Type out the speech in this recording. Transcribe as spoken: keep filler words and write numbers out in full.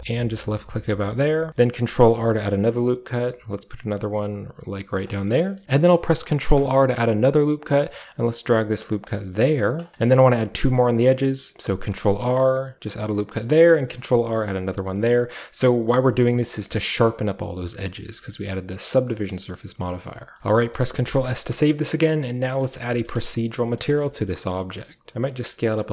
and just left click about there. Then Control R to add another loop cut. Let's put another one like right down there. And then I'll press Control R to add another loop cut, and let's drag this loop cut there. And then I want to add two more on the edges. So Control R, just add a loop cut there, and Control R, add another one there. So why we're doing this is to sharpen up all those edges because we added the subdivision surface modifier. All right, press Control S to save this again. And now let's add a procedural material to this object. I might just scale it up a